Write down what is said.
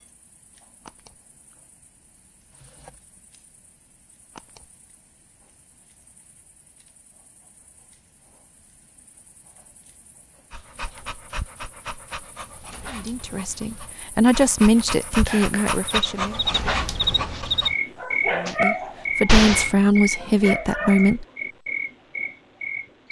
Interesting. And I just minced it thinking it might refresh me. For Dan's frown was heavy at that moment.